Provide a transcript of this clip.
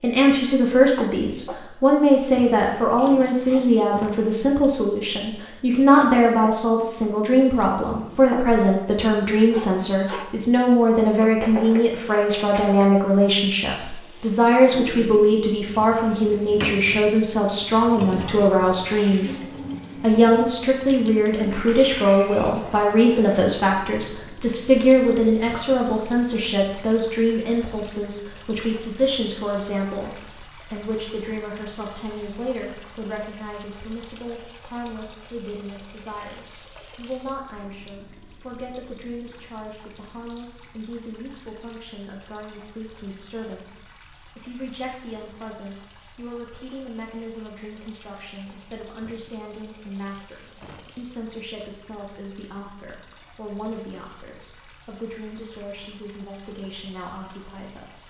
In answer to the first of these, one may say that for all your enthusiasm for the simple solution, you cannot thereby solve a single dream problem. For the present, the term dream sensor is no more than a very convenient phrase for our dynamic relationship. Desires which we believe to be far from human nature show themselves strong enough to arouse dreams. A young, strictly reared, and prudish girl will, by reason of those factors, disfigure with an inexorable censorship those dream impulses which we physicians, for example, and which the dreamer herself 10 years later would recognize as permissible, harmless, libidinous desires. You will not, I am sure, forget that the dream is charged with the harmless, indeed the useful function of guarding sleep from disturbance. If you reject the unpleasant, you are repeating the mechanism of dream construction instead of understanding and mastering it. Dream censorship itself is the author, or one of the authors, of the dream distortion whose investigation now occupies us.